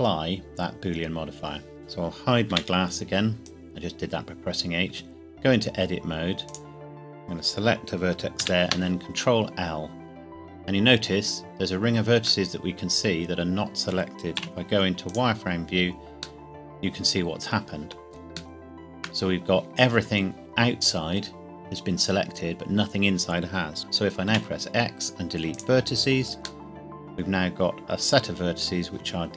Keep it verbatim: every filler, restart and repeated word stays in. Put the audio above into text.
apply that Boolean modifier. So I'll hide my glass again. I just did that by pressing H. Go into edit mode. I'm going to select a vertex there and then control L. And you notice there's a ring of vertices that we can see that are not selected. If I go into wireframe view, you can see what's happened. So we've got everything outside has been selected, but nothing inside has. So if I now press X and delete vertices, we've now got a set of vertices which are